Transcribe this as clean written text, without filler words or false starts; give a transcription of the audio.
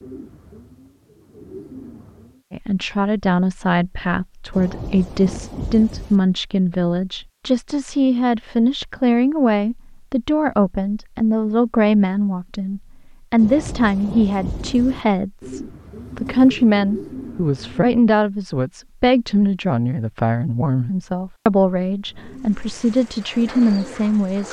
and trotted down a side path toward a distant Munchkin village. Just as he had finished clearing away, the door opened and the little gray man walked in, and this time he had 2 heads. The countryman, who was frightened out of his wits, begged him to draw near the fire and warm himself. Trouble rage, and proceeded to treat him in the same way as